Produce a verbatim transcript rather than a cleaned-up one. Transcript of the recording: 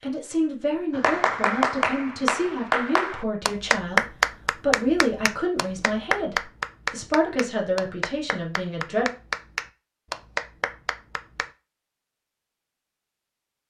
and it seemed very neglectful not to come to see after you, poor dear child. But really, I couldn't raise my head. Spartacus had the reputation of being a dread...